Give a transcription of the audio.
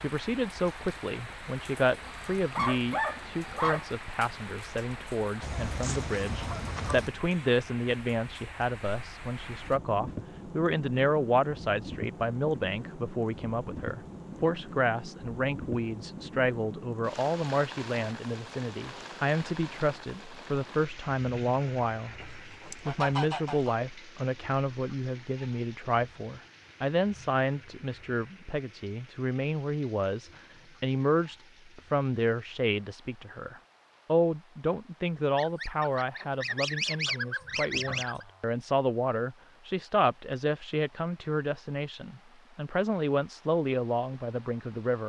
She proceeded so quickly when she got free of the two currents of passengers setting towards and from the bridge, that between this and the advance she had of us when she struck off, we were in the narrow waterside street by Millbank before we came up with her. Coarse grass and rank weeds straggled over all the marshy land in the vicinity. I am to be trusted, for the first time in a long while, with my miserable life on account of what you have given me to try for. I then signed to Mr. Peggotty to remain where he was, and emerged from their shade to speak to her. Oh, don't think that all the power I had of loving anything is quite worn out. And saw the water. She stopped as if she had come to her destination, and presently went slowly along by the brink of the river.